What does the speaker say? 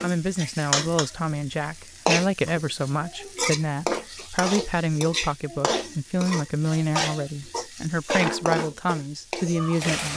I'm in business now as well as Tommy and Jack, and I like it ever so much, said Nat, proudly patting the old pocketbook and feeling like a millionaire already. And her pranks rivaled Tommy's, to the amusement of